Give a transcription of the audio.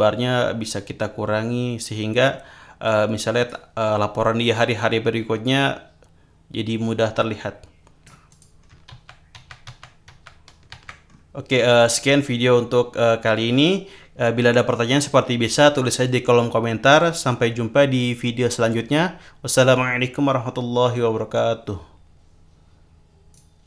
Sebenarnya bisa kita kurangi sehingga misalnya laporan di hari-hari berikutnya jadi mudah terlihat. Oke, sekian video untuk kali ini. Bila ada pertanyaan seperti biasa, tulis saja di kolom komentar. Sampai jumpa di video selanjutnya. Wassalamualaikum warahmatullahi wabarakatuh.